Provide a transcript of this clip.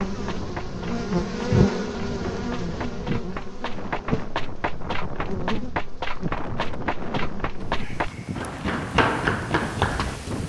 (no speech)